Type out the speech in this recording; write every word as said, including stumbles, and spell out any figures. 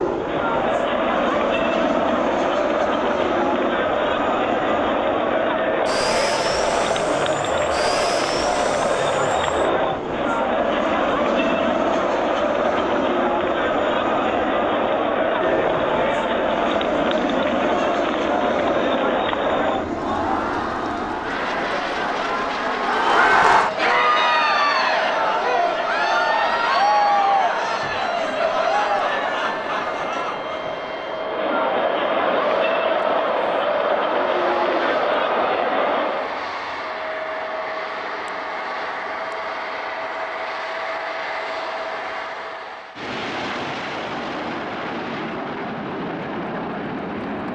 (no speech)